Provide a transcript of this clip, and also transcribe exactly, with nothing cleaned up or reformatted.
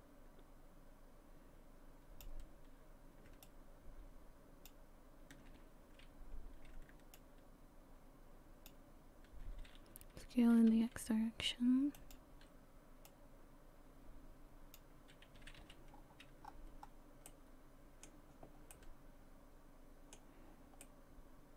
Scale in the X direction.